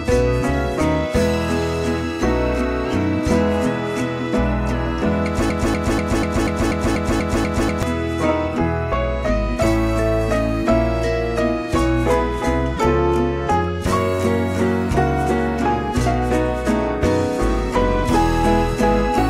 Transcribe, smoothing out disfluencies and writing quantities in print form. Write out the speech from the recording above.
(no speech)